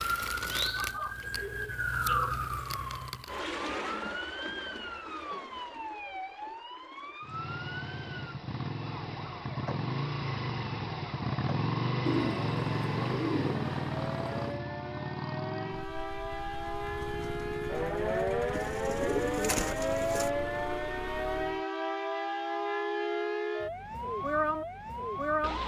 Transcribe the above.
We're